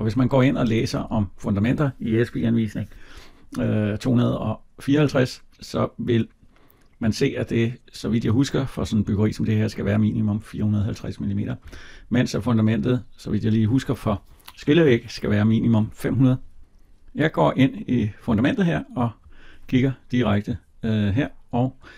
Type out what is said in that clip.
Og hvis man går ind og læser om fundamenter i SPI-anvisning 254, så vil man se, at det, så vidt jeg husker, for sådan en byggeri som det her, skal være minimum 450 mm, mens fundamentet, så vidt jeg lige husker, for skillevæg skal være minimum 500. Jeg går ind i fundamentet her og kigger direkte her, og